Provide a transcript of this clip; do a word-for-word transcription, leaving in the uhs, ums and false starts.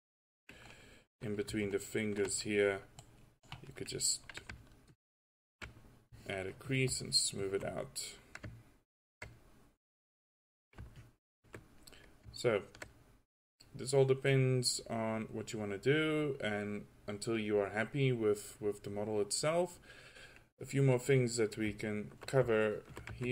in between the fingers here, you could just add a crease and smooth it out. So this all depends on what you want to do, and until you are happy with, with the model itself. A few more things that we can cover here.